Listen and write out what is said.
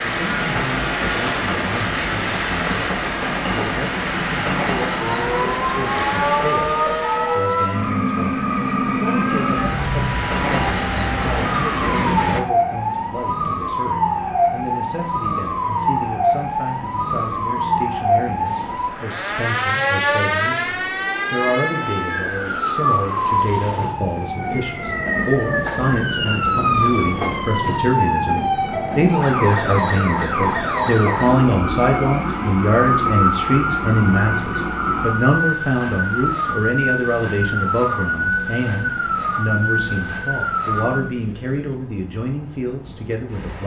Necessity then of conceiving of some factor besides mere stationariness or suspension or stagnation. There are other data that are similar to data of falls and fishes, or science and its continuity with Presbyterianism. Data like this are vain data. They were crawling on sidewalks, in yards, and in streets, and in masses, but none were found on roofs or any other elevation above ground, and none were seen to fall, the water being carried over the adjoining fields together with a